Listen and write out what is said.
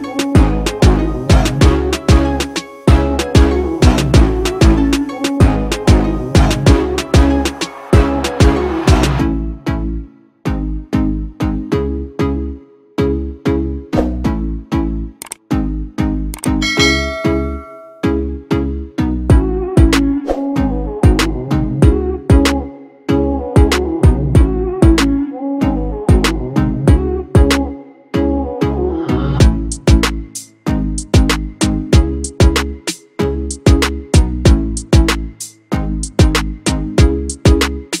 (no speech)